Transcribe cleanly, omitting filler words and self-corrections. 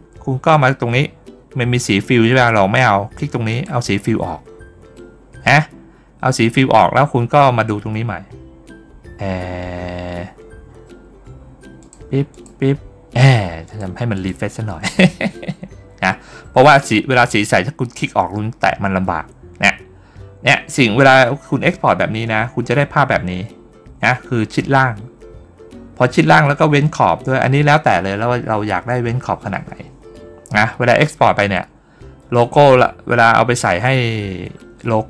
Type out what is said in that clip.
คุณก็มาตรงนี้มันมีสีฟิลใช่ไหมเราไม่เอาคลิกตรงนี้เอาสีฟิลออกเอาสีฟิลออกแล้วคุณก็มาดูตรงนี้ใหม่ปิ๊บจะทำให้มันรีเฟรชหน่อยนะเพราะว่าเวลาสีใสถ้าคุณคลิกออกคุณแตะมันลำบากเนี่ยสิ่งเวลาคุณ Export แบบนี้นะคุณจะได้ภาพแบบนี้นะคือชิดล่างพอชิดล่างแล้วก็เว้นขอบด้วยอันนี้แล้วแต่เลยแล้วเราอยากได้เว้นขอบขนาดไหนนะเวลา Export ไปเนี่ยโลโก้ละเวลาเอาไปใส่ให้โลโก้